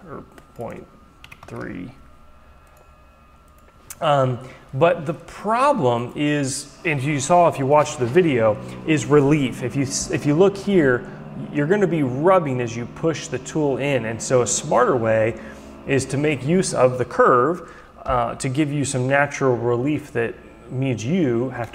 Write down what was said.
or 0.3. But the problem is, and you saw if you watched the video, is relief. If you look here, you're going to be rubbing as you push the tool in, and so a smarter way is to make use of the curve to give you some natural relief that means you have to